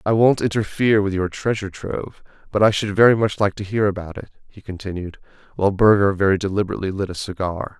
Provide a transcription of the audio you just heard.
"I won't interfere with your treasure trove, but I should very much like to hear about it," he continued, while Burger very deliberately lit a cigar.